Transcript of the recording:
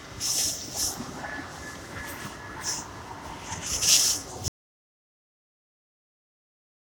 (no speech)